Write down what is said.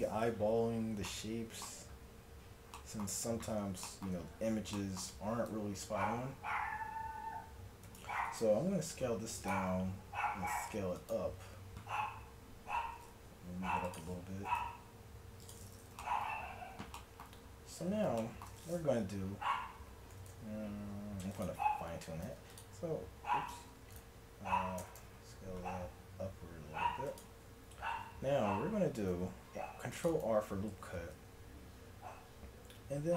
eyeballing the shapes, since sometimes, you know, images aren't really spot on. So I'm going to scale this down and scale it up. Move it up a little bit. So now what we're going to do, I'm going to fine tune that. So, oops, scale that upward a little bit. Now we're going to do Control R for loop cut, and then